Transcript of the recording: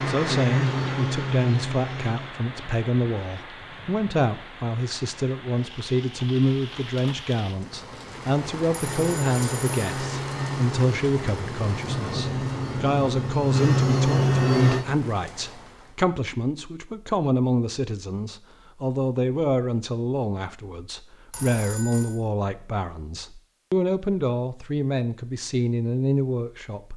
So saying, he took down his flat cap from its peg on the wall and went out, while his sister at once proceeded to remove the drenched garments and to rub the cold hands of the guests until she recovered consciousness. Giles had caused them to be taught to read and write, accomplishments which were common among the citizens, although they were, until long afterwards, rare among the warlike barons. Through an open door 3 men could be seen in an inner workshop,